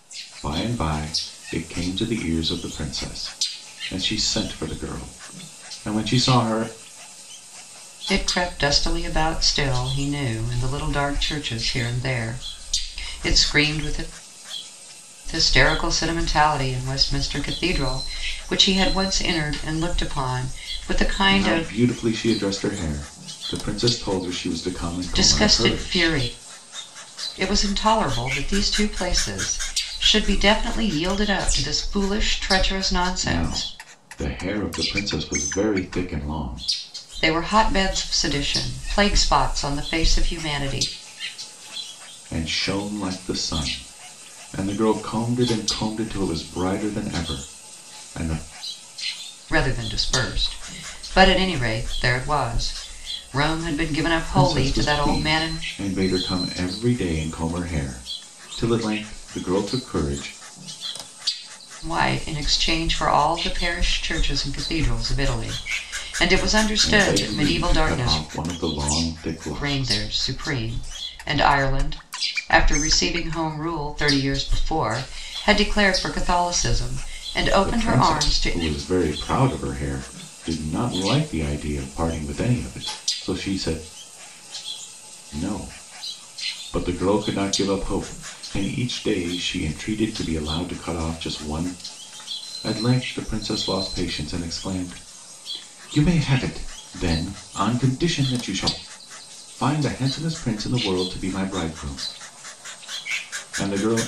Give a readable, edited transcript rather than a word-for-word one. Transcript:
By and by it came to the ears of the princess, and she sent for the girl. And when she saw her, it crept dustily about still, he knew, in the little dark churches here and there. It screamed with the hysterical sentimentality in Westminster Cathedral, which he had once entered and looked upon with a kind of... How beautifully she addressed her hair. The princess told her she was to come and go disgusted fury. It was intolerable that these two places should be definitely yielded up to this foolish, treacherous nonsense. Now, the hair of the princess was very thick and long. They were hotbeds of sedition, plague spots on the face of humanity. And shone like the sun. And the girl combed it and combed it till it was brighter than ever. And rather than dispersed. But at any rate, there it was. Rome had been given up wholly to that old man and bade her come every day and comb her hair, till at length the girl took courage. White in exchange for all the parish churches and cathedrals of Italy, and it was understood that medieval darkness one of the long, thick reigned there supreme, and Ireland, after receiving Home Rule 30 years before, had declared for Catholicism and opened her arms to... who was very proud of her hair, did not like the idea of parting with any of it. So she said, no. But the girl could not give up hope, and each day she entreated to be allowed to cut off just one. At length the princess lost patience and exclaimed, "You may have it, then, on condition that you shall find the handsomest prince in the world to be my bridegroom." And the girl